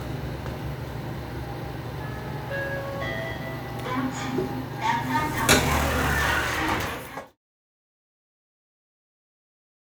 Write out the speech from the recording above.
(no speech)